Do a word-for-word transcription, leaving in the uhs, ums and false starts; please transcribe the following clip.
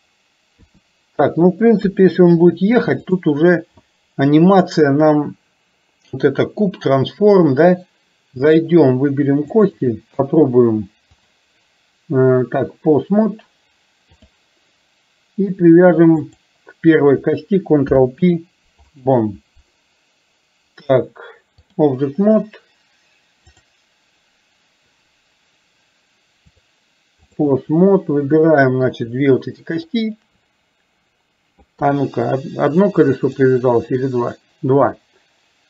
Так, ну в принципе, если он будет ехать, тут уже анимация нам, вот это куб, трансформ, да, зайдем, выберем кости, попробуем, э, так, постмод, и привяжем к первой кости контрол-P, bone. Так, Object Mode, постмод, выбираем, значит, две вот эти кости. А ну-ка, одно колесо привязалось или два? Два.